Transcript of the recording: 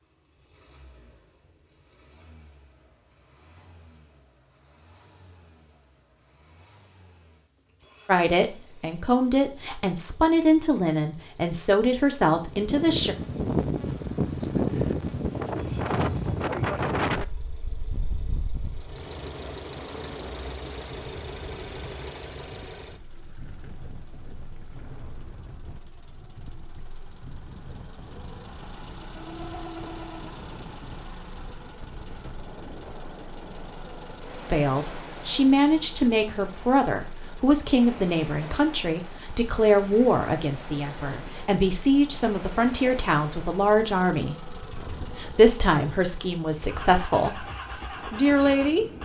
Fried it, and combed it, and spun it into linen, and sewed it herself into the shirt. Failed, she managed to make her brother, who was king of the neighboring country, declare war against the emperor and besiege some of the frontier towns with a large army. This time her scheme was successful. "Dear lady,"